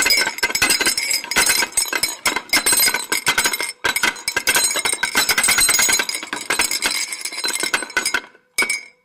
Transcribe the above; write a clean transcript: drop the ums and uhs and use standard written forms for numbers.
(no speech)